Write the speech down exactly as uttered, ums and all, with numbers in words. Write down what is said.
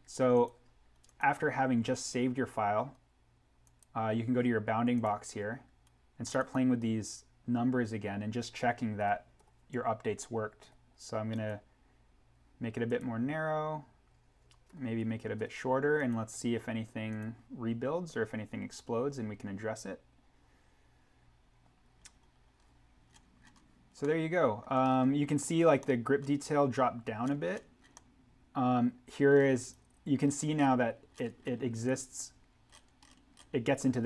So after having just saved your file, uh, you can go to your bounding box here and start playing with these numbers again and just checking that your updates worked. So I'm going to make it a bit more narrow, maybe make it a bit shorter, and let's see if anything rebuilds or if anything explodes and we can address it. So there you go. Um, you can see like the grip detail dropped down a bit. Um, here is, you can see now that it, it exists, it gets into